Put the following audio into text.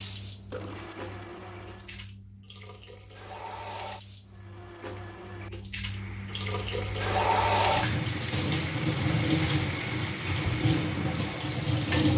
(no speech)